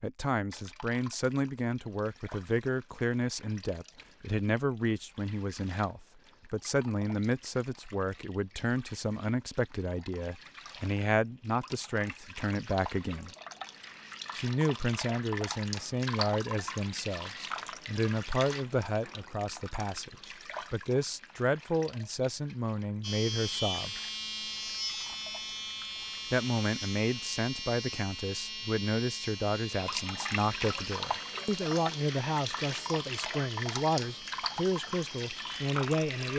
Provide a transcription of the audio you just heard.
At times, his brain suddenly began to work with a vigor, clearness, and depth it had never reached when he was in health. But suddenly, in the midst of its work, it would turn to some unexpected idea, and he had not the strength to turn it back again. She knew Prince Andrew was in the same yard as themselves, and in a part of the hut across the passage. But this dreadful, incessant moaning made her sob. That moment, a maid sent by the Countess, who had noticed her daughter's absence, knocked at the door. A rock near the house gushed forth a spring whose waters, clear as crystal, ran away and